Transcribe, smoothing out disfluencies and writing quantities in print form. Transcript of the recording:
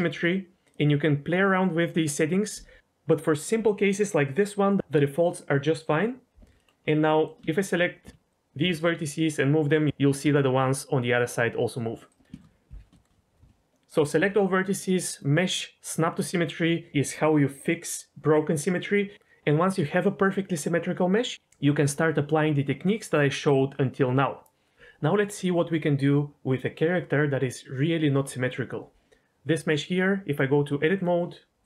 symmetry, and you can play around with these settings, but for simple cases like this one, the defaults are just fine. And now if I select these vertices and move them, you'll see that the ones on the other side also move. So select all vertices, mesh, snap to symmetry is how you fix broken symmetry. And once you have a perfectly symmetrical mesh, you can start applying the techniques that I showed until now. Now let's see what we can do with a character that is really not symmetrical. This mesh here, if I go to edit mode,